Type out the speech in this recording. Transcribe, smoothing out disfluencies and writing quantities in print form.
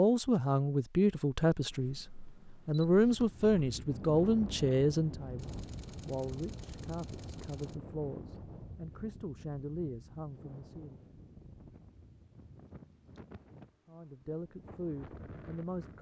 walls were hung with beautiful tapestries, and the rooms were furnished with golden chairs and tables, while rich carpets covered the floors, and crystal chandeliers hung from the ceiling. Kind of delicate food and the most